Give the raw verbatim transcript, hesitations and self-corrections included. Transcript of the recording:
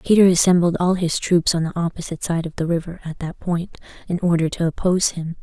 Peter assembled all his troops on the opposite side of the river at that point in order to oppose him.